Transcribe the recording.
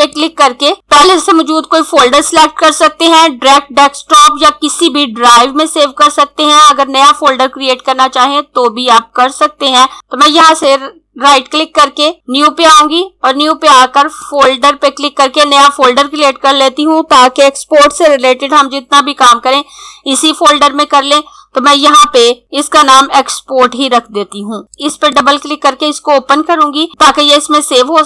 पे क्लिक करके पहले से मौजूद कोई फोल्डर सिलेक्ट कर सकते हैं, डायरेक्ट डेस्कटॉप या किसी भी ड्राइव में सेव कर सकते हैं। अगर नया फोल्डर क्रिएट करना चाहें तो भी आप कर सकते हैं। तो मैं यहाँ से राइट क्लिक करके न्यू पे आऊंगी और न्यू पे आकर फोल्डर पे क्लिक करके नया फोल्डर क्रिएट कर लेती हूँ, ताकि एक्सपोर्ट से रिलेटेड हम जितना भी काम करें इसी फोल्डर में कर लें। तो मैं यहाँ पे इसका नाम एक्सपोर्ट ही रख देती हूँ। इस पे डबल क्लिक करके इसको ओपन करूंगी ताकि ये इसमें सेव हो